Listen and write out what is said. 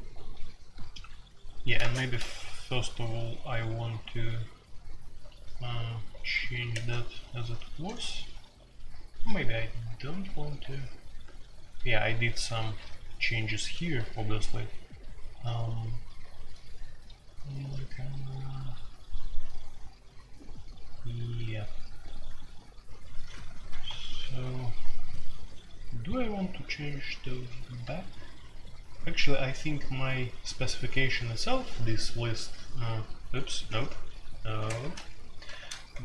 Yeah, and maybe first of all I want to change that as it was. Maybe I don't want to. Yeah, I did some changes here, obviously. Yeah. So, do I want to change those back? Actually, I think my specification itself, this list, oops, nope,